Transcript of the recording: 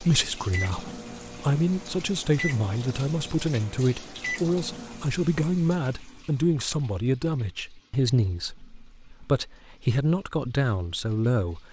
Mrs. Grinner, I'm in such a state of mind that I must put an end to it, or else I shall be going mad and doing somebody a damage." His knees. But he had not got down so low